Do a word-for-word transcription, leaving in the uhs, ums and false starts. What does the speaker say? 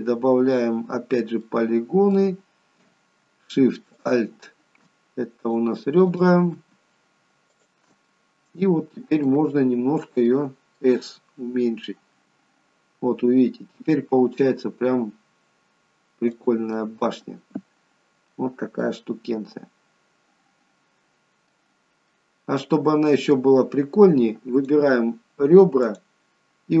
Добавляем опять же полигоны. Shift-Alt. Это у нас ребра. И вот теперь можно немножко ее S уменьшить. Вот увидите. Теперь получается прям прикольная башня. Вот такая штукенция. А чтобы она еще была прикольнее, выбираем ребра.